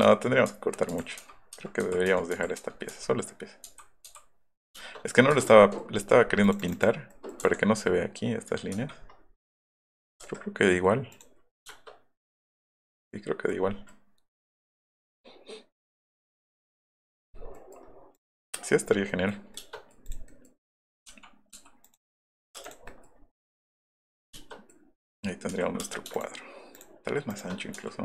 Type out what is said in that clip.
No, tendríamos que cortar mucho. Creo que deberíamos dejar esta pieza, solo esta pieza. Es que no le estaba queriendo pintar para que no se vea aquí estas líneas. Pero creo que da igual. Sí, creo que da igual. Sí, estaría genial. Ahí tendríamos nuestro cuadro. Tal vez más ancho incluso.